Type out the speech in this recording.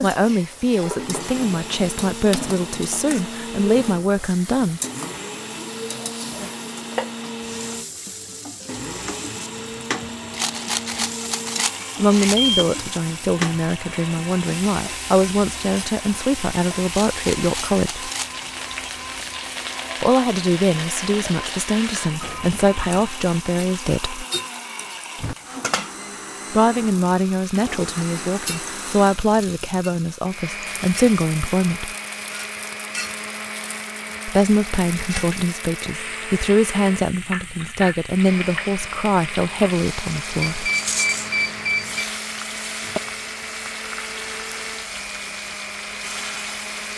My only fear was that this thing in my chest might burst a little too soon and leave my work undone. Among the many billets which I had filled in America during my wandering life, I was once janitor and sweeper out of the laboratory at York College. All I had to do then was to do as much for Stangerson, and so pay off John Ferrier's debt. Driving and riding are as natural to me as walking, so I applied at a cab owner's office and soon got employment. Spasm of pain contorted his features. He threw his hands out in front of him, staggered, and then with a hoarse cry fell heavily upon the floor.